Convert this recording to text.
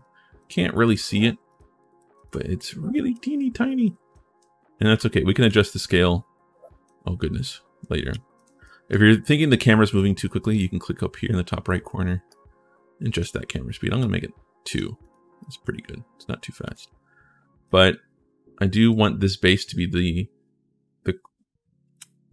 Can't really see it, but it's really teeny tiny. And that's okay. We can adjust the scale. Oh, goodness. Later. If you're thinking the camera's moving too quickly, you can click up here in the top right corner and adjust that camera speed. I'm going to make it 2. That's pretty good. It's not too fast. But I do want this base to be the